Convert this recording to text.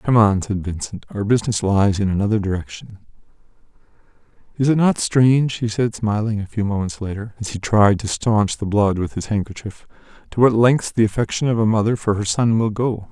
"Come on," said Vincent. "Our business lies in another direction." "Is it not strange," he said, smiling a few moments later, as he tried to staunch the blood with his handkerchief, "to what lengths the affection of a mother for her son will go?